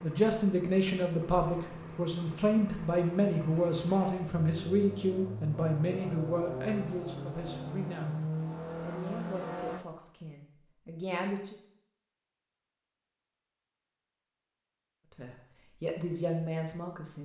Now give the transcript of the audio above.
The just indignation of the public was inflamed by many who were smarting from his ridicule and by many who were envious of his renown. Again was the fox king. Again the chief. Yet this young man's moccasins